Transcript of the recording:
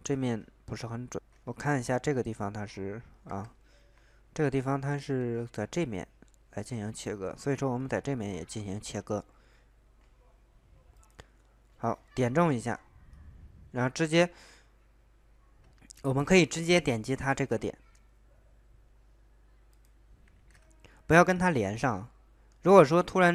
这面不是很准。我看一下这个地方它是这个地方它是在这面来进行切割，所以说我们在这面也进行切割。好，点中一下，然后我们可以直接点击它这个点，不要跟它连上。如果说突然